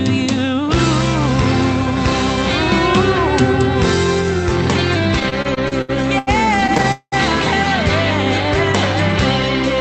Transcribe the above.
(no speech)